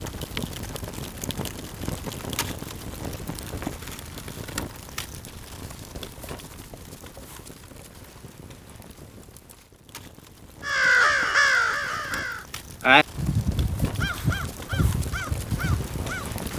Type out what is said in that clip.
(no speech)